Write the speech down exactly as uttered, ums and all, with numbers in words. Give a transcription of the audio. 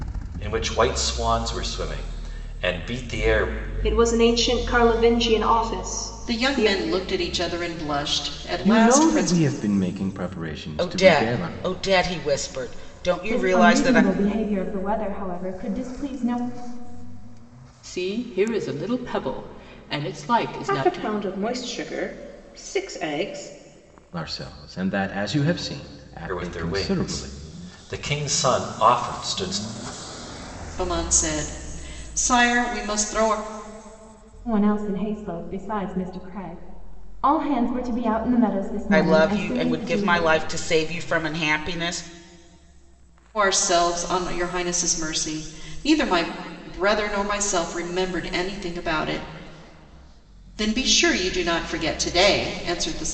in which white swans were swimming, and beat the air. It was an ancient Carlovingian office. The young the men looked at each other and blushed. At you last, know that we have been making preparations oh, to Dad. Oh, Dad, he whispered. Don't you this realize that I... The behavior of the weather, however, could displease no... See, here is a little pebble, and its light is not... Half a pound of moist sugar, six eggs... Ourselves, and that, as you have seen, acted with their considerably. Wings. The king's son often stood... Beaumont said, Sire, we must throw our... No one else in Hayslope besides Mister Craig. All hands were to be out in the meadows this morning. I love you and would give my life to save you from unhappiness. Ourselves on your Highness's mercy. Neither my brother nor myself remembered anything about it. Then be sure you do not forget today, answered the